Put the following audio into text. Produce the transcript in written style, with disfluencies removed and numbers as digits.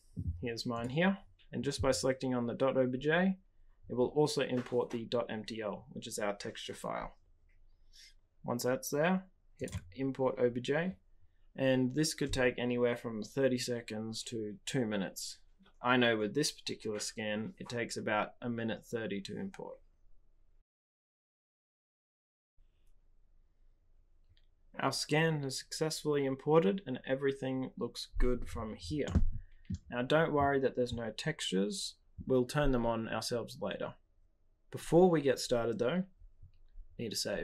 Here's mine here. And just by selecting on the .obj, it will also import the .mtl, which is our texture file. Once that's there, hit import obj, and this could take anywhere from 30 seconds to 2 minutes. I know with this particular scan, it takes about 1:30 to import. Our scan has successfully imported and everything looks good from here. Now don't worry that there's no textures, we'll turn them on ourselves later. Before we get started though, need to save.